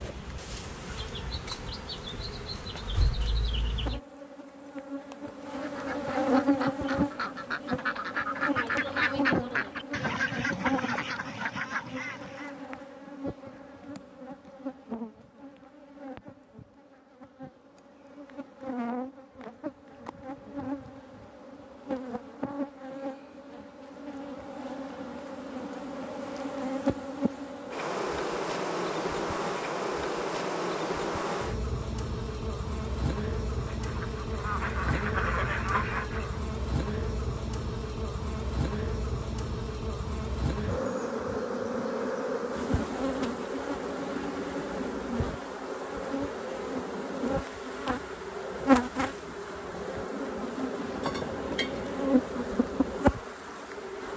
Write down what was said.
(no speech)